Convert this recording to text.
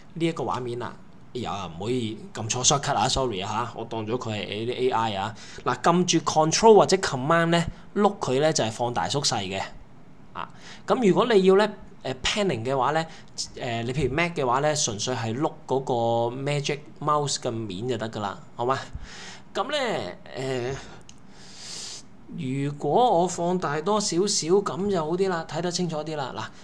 呢一個畫面啊，唔可以撳錯 shortcut 啊 ，sorry 啊我當咗佢係啲 AI 啊。嗱，撳住 Control 或者 Command 咧，碌佢咧就係放大縮細嘅。咁如果你要咧panning 嘅話咧，你譬如 Mac 嘅話咧，純粹係碌嗰個 Magic Mouse 嘅面就得㗎啦，好嗎？咁咧如果我放大多少少咁就好啲啦，睇得清楚啲啦。嗱。